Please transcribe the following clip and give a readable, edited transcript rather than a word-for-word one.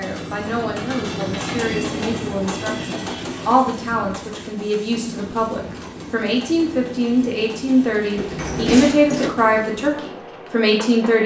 by no one knows what mysterious mutual instruction, all the talents which can be of use to the public. From 1815 to 1830, he imitated the cry of the turkey. From 1830